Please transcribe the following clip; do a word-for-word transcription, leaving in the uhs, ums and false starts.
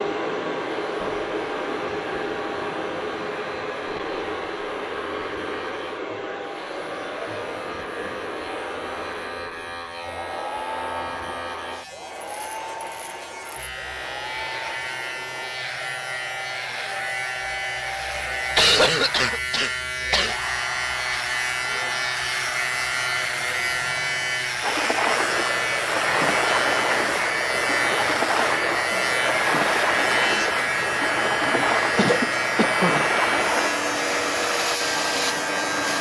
(no speech)